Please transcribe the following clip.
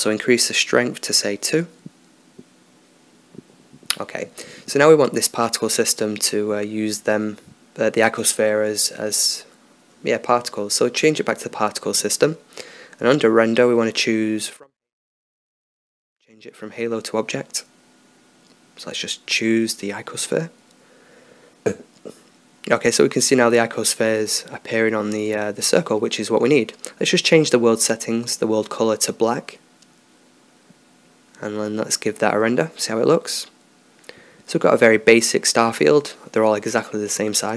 So increase the strength to say 2. Okay, so now we want this particle system to use them, the icosphere as particles. So change it back to the particle system, and under render we want to change it from halo to object. So let's just choose the icosphere. Okay, so we can see now the icospheres appearing on the circle, which is what we need. Let's just change the world settings, the world color to black, and then let's give that a render, see how it looks. So we've got a very basic star field, they're all exactly the same size.